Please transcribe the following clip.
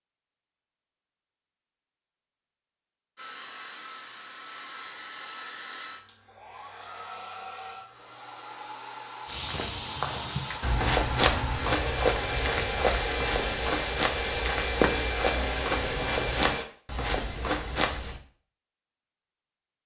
(no speech)